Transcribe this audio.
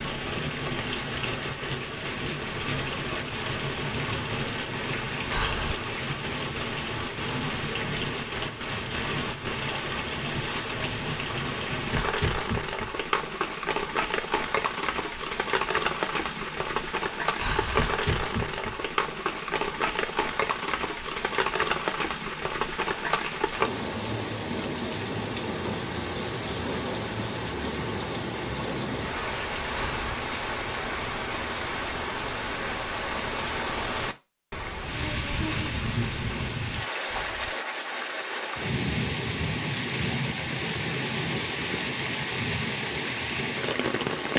(no speech)